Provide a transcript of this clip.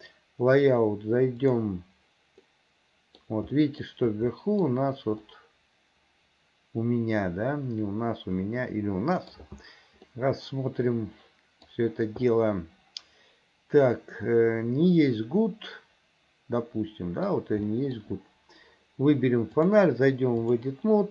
layout зайдем. Вот видите, что вверху у нас вот у меня, да, не у нас, у меня или у нас. Рассмотрим все это дело. Так, не есть good, допустим, да, вот не есть good. Выберем фонарь, зайдем в Edit Mode,